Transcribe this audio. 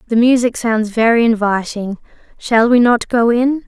The music sounds very inviting. Shall we not go in?